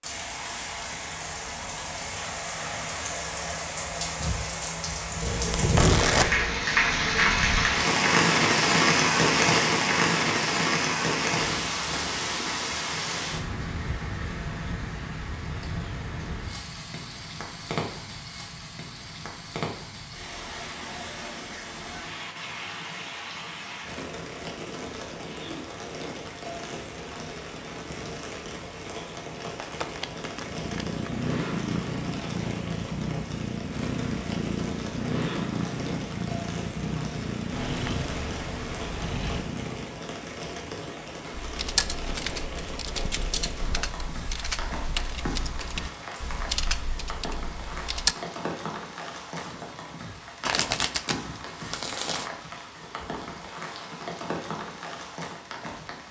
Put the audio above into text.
(no speech)